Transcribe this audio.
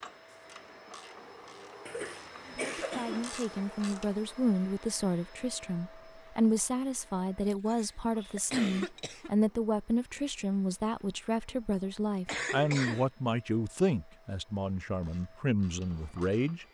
Fragment taken from the brother's wound with the sword of Tristram, and was satisfied that it was part of the same, and that the weapon of Tristram was that which reft her brother's life. And what might you think? Asked Moncharmin, crimson with rage.